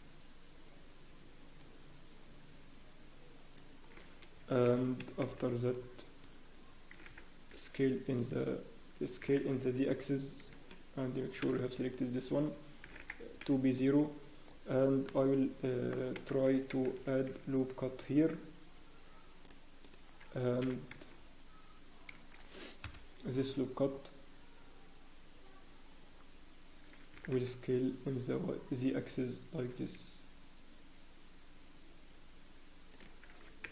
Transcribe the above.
And after that, scale in the z-axis, and make sure you have selected this one to be 0, and I will try to add loop cut here, and this loop cut will scale in the z-axis like this.